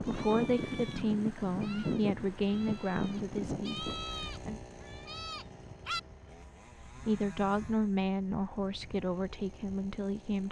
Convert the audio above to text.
Before they could obtain the cone, he had regained the ground with his feet, and neither dog nor man nor horse could overtake him until he came